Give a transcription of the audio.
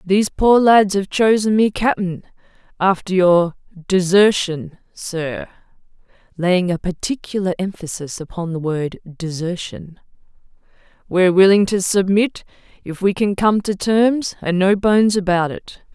These poor lads have chosen me captain, after your desertion, sir," laying a particular emphasis upon the word desertion. "We're willing to submit if we can come to terms, and no bones about it.